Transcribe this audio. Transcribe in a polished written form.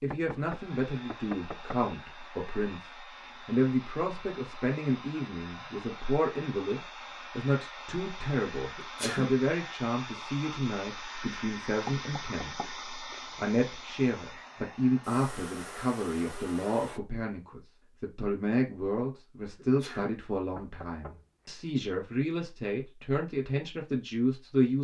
If you have nothing better to do, count, or print, and if the prospect of spending an evening with a poor invalid is not too terrible, I shall be very charmed to see you tonight between 7 and 10. Annette Scherer. But even after the discovery of the law of Copernicus, the Ptolemaic worlds were still studied for a long time. The seizure of real estate turned the attention of the Jews to the use